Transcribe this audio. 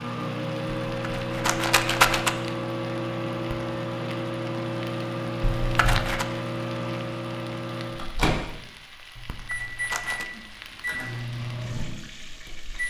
(no speech)